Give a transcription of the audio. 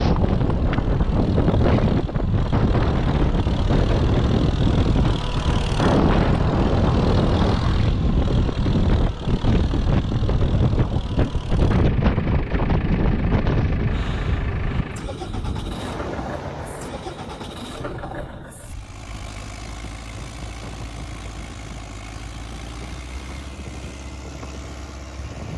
(no speech)